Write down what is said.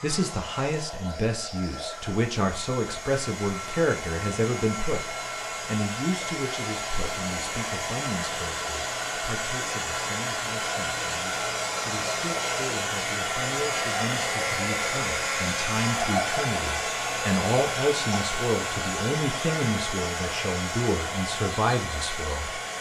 This is the highest and best use to which our so expressive word character has ever been put, and the use to which it is put when we speak of Bunyan's character partakes of the same high sense. It is still true that the ephemeral should minister to the eternal, and time to eternity, and all else in this world to the only thing in this world that shall endure and survive this world.